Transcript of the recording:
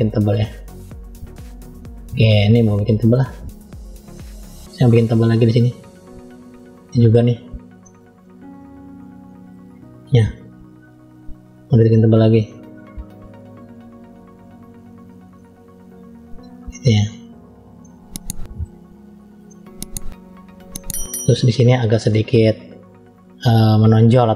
bikin tebal ya. Oke, ini mau bikin tebal lah. Saya bikin tebal lagi di sini. Ini juga nih. Ya. Mau bikin tebal lagi. Gitu ya. Terus di sini agak sedikit menonjol